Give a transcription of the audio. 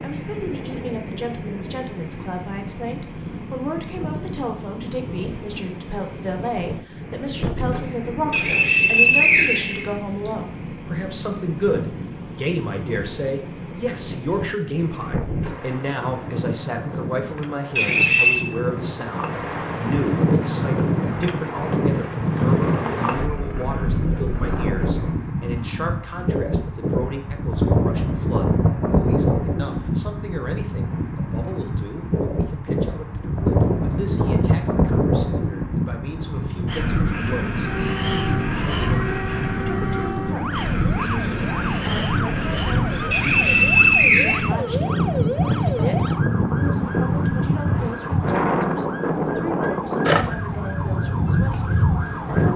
"I'm spending the evening at the gentlemen's club," I explained. "When word came over the telephone to Digby, Mr. de Pelt's valet, that Mr. de Pelt was at the Rockefeller's, and in no condition to go home alone." "Perhaps something good. Game, I dare say. Yes, Yorkshire game pie." And now, as I sat with the rifle in my hands, I was aware of a sound. New, exciting, different altogether from the murmur of the innumerable waters that filled my ears, and in sharp contrast with the droning echoes of the rushing flood. "Oh, easily enough. Something or anything. A bubble will do, or we can pitch out a bit of wood." With this he attacked the copper cylinder, and by means of a few dexterous blows succeeded in cutting it open. We took him to his apartment. He was easily enough, and like most men he had a latchkey. We went to bed. There was a couple of $20 bills from his trousers, 3 rolls of $100 bills from his waistcoat, and some